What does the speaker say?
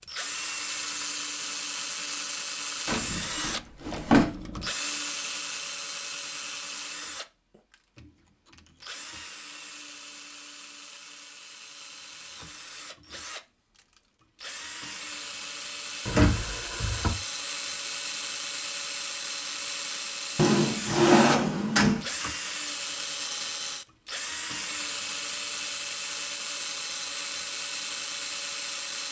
(no speech)